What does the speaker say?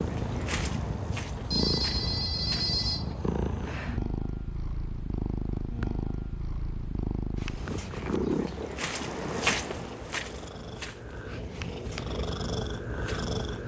(no speech)